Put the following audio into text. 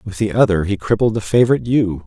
With the other he crippled the favorite ewe.